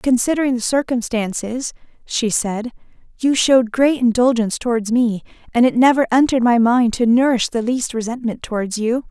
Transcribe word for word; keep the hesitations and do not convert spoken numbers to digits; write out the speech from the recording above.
"Considering the circumstances," she said, "you showed great indulgence towards me, and it never entered my mind to nourish the least resentment towards you.